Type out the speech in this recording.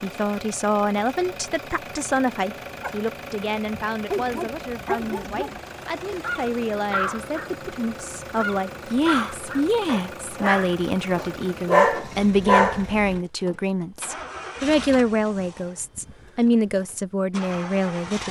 He thought he saw an elephant that practised on a fife. He looked again and found it was a letter from his wife. At length I realised he said the difference of life. Yes, my lady interrupted eagerly, and began comparing the two agreements. The regular railway ghosts. I mean the ghosts of ordinary railway literature.